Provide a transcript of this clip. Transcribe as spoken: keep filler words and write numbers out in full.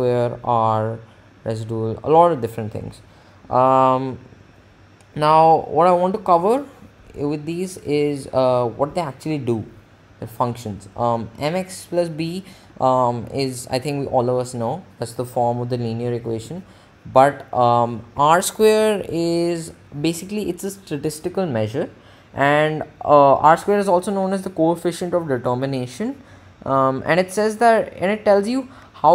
square, R, residual, a lot of different things. Um, now what I want to cover with these is uh, what they actually do, the functions. um, mx plus b um, is, I think we all of us know, that's the form of the linear equation. But um, R square is basically, it's a statistical measure, and uh, R square is also known as the coefficient of determination, um, and it says that, and it tells you